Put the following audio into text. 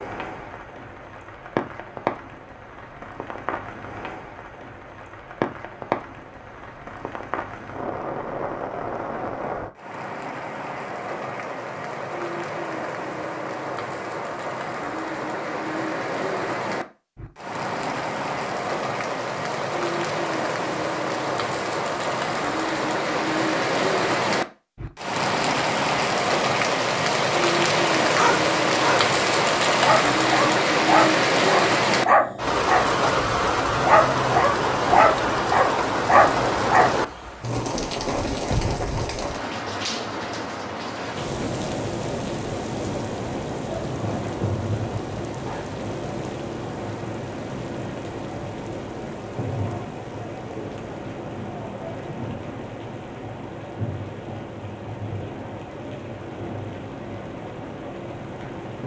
(no speech)